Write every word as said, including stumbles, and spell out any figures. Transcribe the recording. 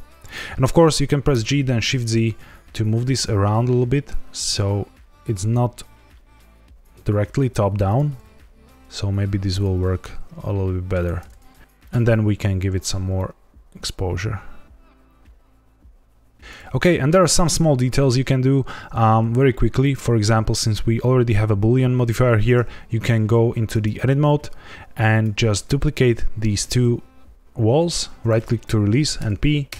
And of course you can press G then Shift Z to move this around a little bit, so it's not directly top down, so maybe this will work a little bit better. And then we can give it some more exposure. Okay, and there are some small details you can do um, very quickly. For example, since we already have a Boolean modifier here, you can go into the edit mode and just duplicate these two walls, right click to release and P,